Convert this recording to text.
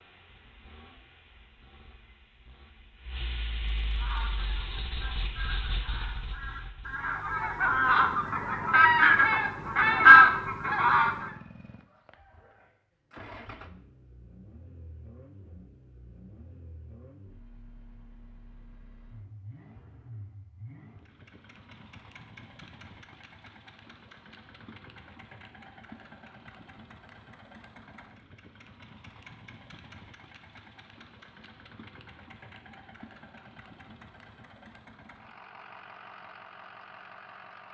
(no speech)